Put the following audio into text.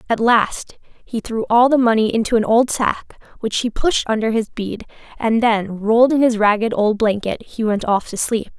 At last, he threw all the money into an old sack, which he pushed under his bed, and then, rolled in his ragged old blanket, he went off to sleep.